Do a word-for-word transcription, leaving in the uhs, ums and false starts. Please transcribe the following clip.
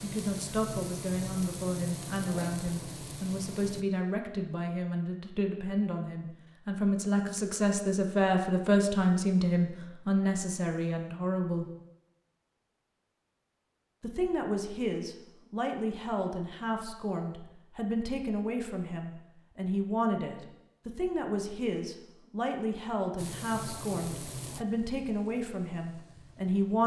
He could not stop what was going on before him and around him, and was supposed to be directed by him and to depend on him, and from its lack of success this affair for the first time seemed to him unnecessary and horrible. The thing that was his, lightly held and half-scorned, had been taken away from him, and he wanted it. The thing that was his, lightly held and half-scorned, had been taken away from him, and he wanted